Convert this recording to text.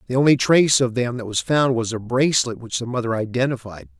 The only trace of them that was found was a bracelet which the mother identified.